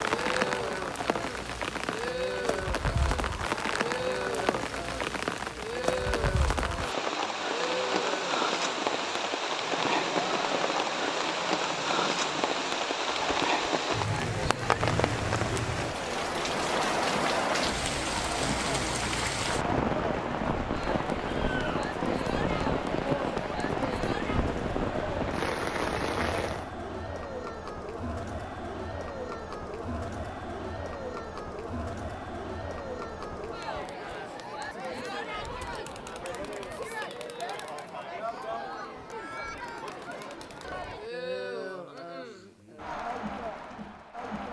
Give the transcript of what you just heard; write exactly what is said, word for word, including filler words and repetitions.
(no speech)